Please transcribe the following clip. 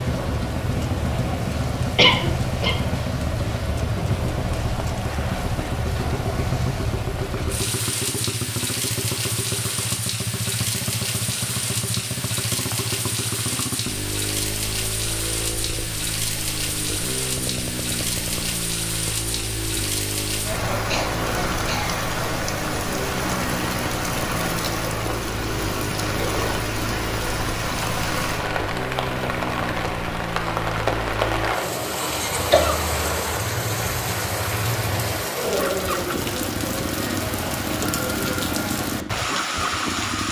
(no speech)